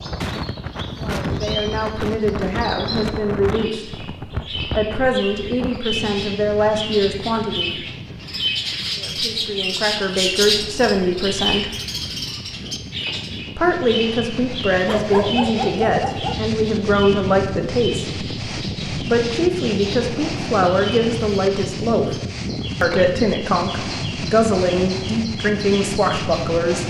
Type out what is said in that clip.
they are now permitted to have has been reduced. At present, 80% of their last year's quantity. Pastry and cracker bakers, 70%. Partly because wheat bread has been easy to get, and we have grown to like the taste. But chiefly because wheat flour gives the lightest loaf. At Tinnekonk, guzzling, deep-drinking swashbucklers.